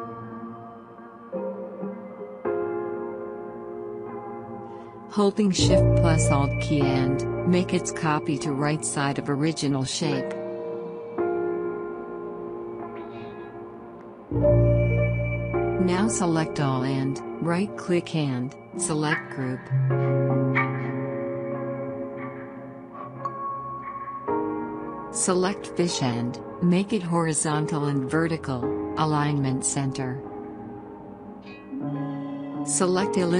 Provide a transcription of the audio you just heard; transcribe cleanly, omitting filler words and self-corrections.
Holding Shift plus Alt key and make its copy to right side of original shape. Now select all and right click and select group. Select fish and make it horizontal and vertical, alignment center. Select